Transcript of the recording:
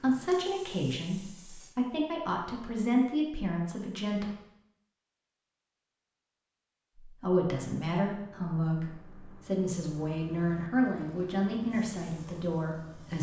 On such an occasion I think I ought to present the appearance of a gentleman. "Oh, it doesn't matter. Humbug!" said Mrs. Wagner in her language on the inner side of the door.